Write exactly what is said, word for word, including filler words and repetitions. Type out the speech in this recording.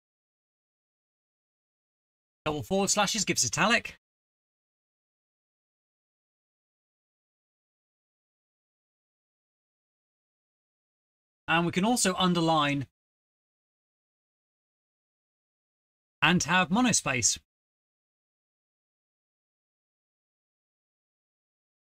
Double forward slashes gives italic. And we can also underline and have monospace.